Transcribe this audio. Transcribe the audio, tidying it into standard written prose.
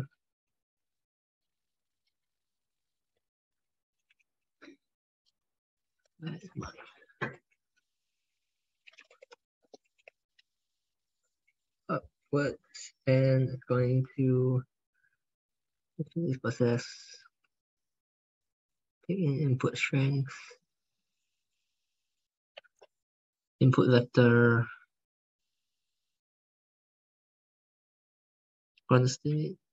Upwards, and it's going to process input strength, input vector, ground state,